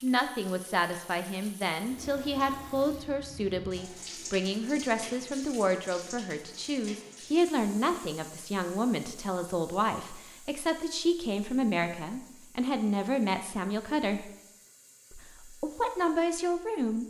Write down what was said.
Nothing would satisfy him then till he had clothed her suitably, bringing her dresses from the wardrobe for her to choose. He had learned nothing of this young woman to tell his old wife, except that she came from America and had never met Samuel Cutter. "What number is your room?"